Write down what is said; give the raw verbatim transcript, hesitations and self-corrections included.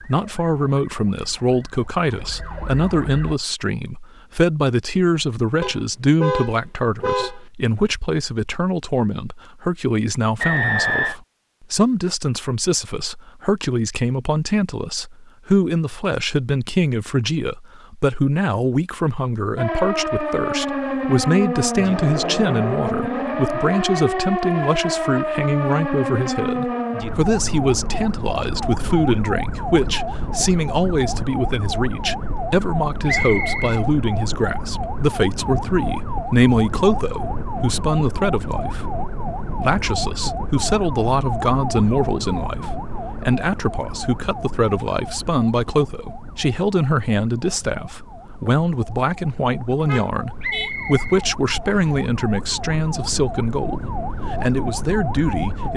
Not far remote from this rolled Cocytus, another endless stream, fed by the tears of the wretches doomed to Black Tartarus, in which place of eternal torment Hercules now found himself. Some distance from Sisyphus, Hercules came upon Tantalus, who in the flesh had been king of Phrygia, but who now, weak from hunger and parched with thirst, was made to stand to his chin in water, with branches of tempting luscious fruit hanging ripe over his head. For this he was tantalized with food and drink, which, seeming always to be within his reach, ever mocked his hopes by eluding his grasp. The fates were three, namely Clotho, who spun the thread of life, Lachesis, who settled the lot of gods and mortals in life, and Atropos, who cut the thread of life spun by Clotho. She held in her hand a distaff, wound with black and white woolen yarn, with which were sparingly intermixed strands of silk and gold, and it was their duty